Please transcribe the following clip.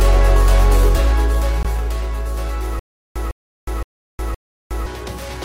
(no speech)